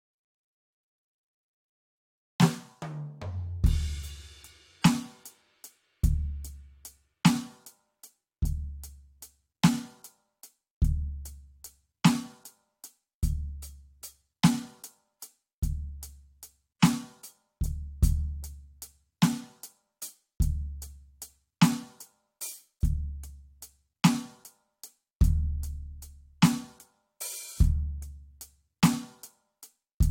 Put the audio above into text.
(no speech)